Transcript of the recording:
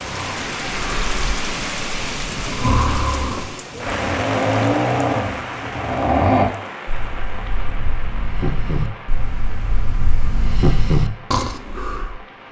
(no speech)